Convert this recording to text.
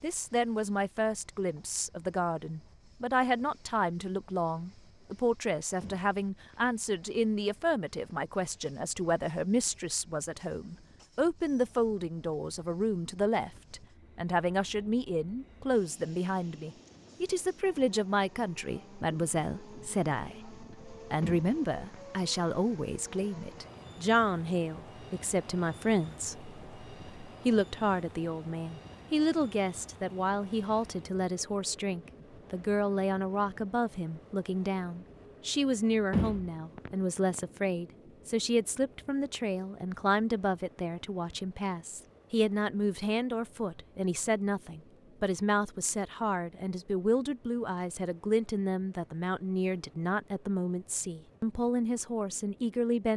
This then was my first glimpse of the garden, but I had not time to look long. The portress, after having answered in the affirmative my question as to whether her mistress was at home, opened the folding doors of a room to the left, and having ushered me in, closed them behind me. "It is the privilege of my country, mademoiselle," said I. "And remember, I shall always claim it." "John hail, except to my friends." He looked hard at the old man. He little guessed that while he halted to let his horse drink, the girl lay on a rock above him, looking down. She was nearer home now, and was less afraid, so she had slipped from the trail and climbed above it there to watch him pass. He had not moved hand or foot, and he said nothing, but his mouth was set hard, and his bewildered blue eyes had a glint in them that the mountaineer did not at the moment see. Pull in his horse and eagerly bent